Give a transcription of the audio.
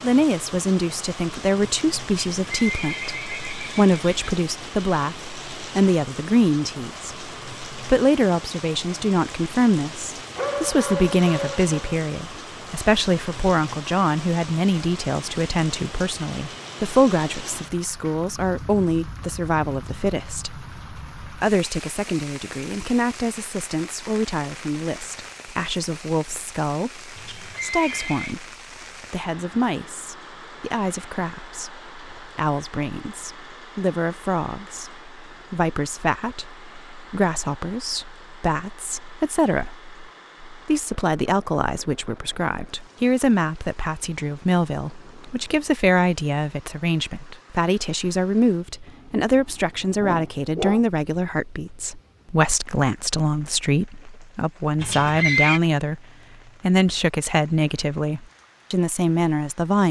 Linnaeus was induced to think that there were two species of tea plant, one of which produced the black and the other the green teas. But later observations do not confirm this. This was the beginning of a busy period, especially for poor Uncle John, who had many details to attend to personally. The full graduates of these schools are only the survival of the fittest. Others take a secondary degree and can act as assistants or retire from the list. Ashes of wolf's skull, stag's horn, the heads of mice, the eyes of crabs, owl's brains, liver of frogs, viper's fat, grasshoppers, bats, etc. These supplied the alkalis which were prescribed. Here is a map that Patsy drew of Millville, which gives a fair idea of its arrangement. Fatty tissues are removed and other obstructions eradicated during the regular heartbeats. West glanced along the street, up one side and down the other, and then shook his head negatively, in the same manner as the vine.